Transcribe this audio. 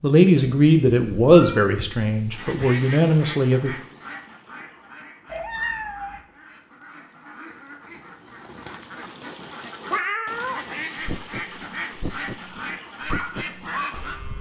The ladies agreed that it was very strange, but were unanimously of it.